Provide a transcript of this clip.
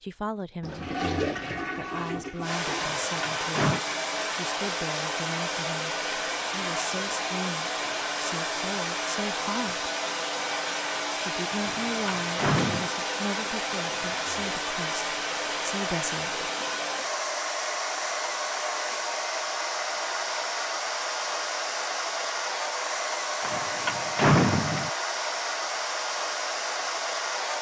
She followed him to the gate, her eyes blinded by sudden tears. She stood there looking after him. He was so strange, so cold, so hard. She did not know why, but she had never before felt so depressed, so desolate.